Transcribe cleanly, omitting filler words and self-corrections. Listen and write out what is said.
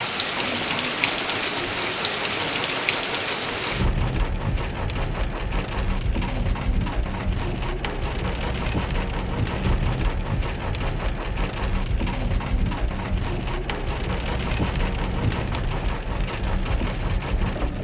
(no speech)